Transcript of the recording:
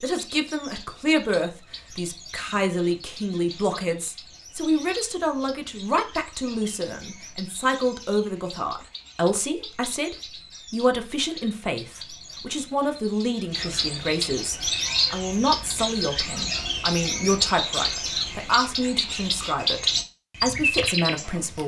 Let us give them a clear berth, these Kaiserly kingly blockheads. So we registered our luggage right back to Lucerne and cycled over the Gotthard. Elsie, I said, you are deficient in faith, which is one of the leading Christian graces. I will not sully your pen, your typewriter, by asking you to transcribe it, as befits a man of principle.